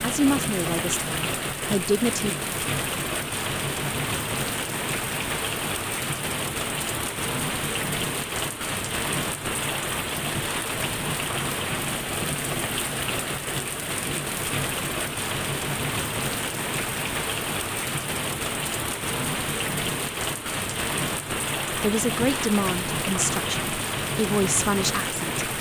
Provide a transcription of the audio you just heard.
As you must know by this time, her dignity... There was a great demand for instruction. A boy's Spanish accent